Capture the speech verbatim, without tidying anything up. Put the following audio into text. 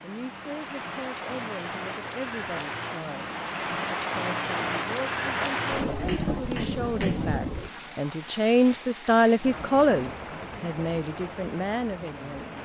When you save the past over and look at everybody's cards, the past put his shoulders back, and to change the style of his collars had made a different man of Edwin.